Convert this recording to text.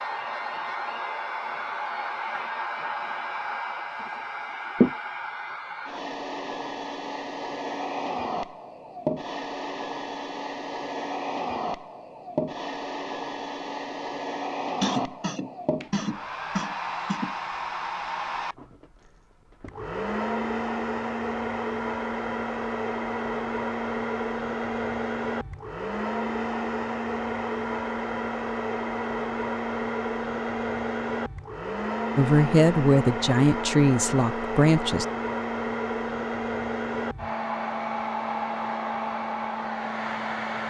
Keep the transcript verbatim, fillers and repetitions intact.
Overhead, where the giant trees locked branches,